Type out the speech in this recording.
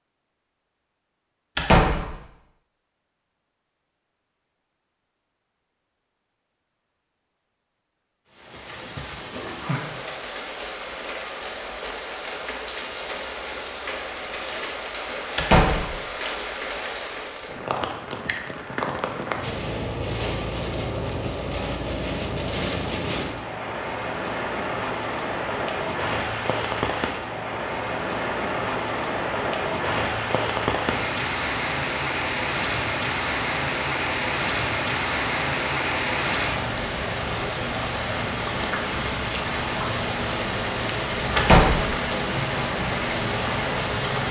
(no speech)